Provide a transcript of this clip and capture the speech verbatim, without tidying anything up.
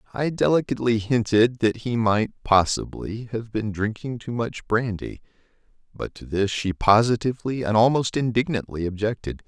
I delicately hinted that he might possibly have been drinking too much brandy, but to this she positively and almost indignantly objected.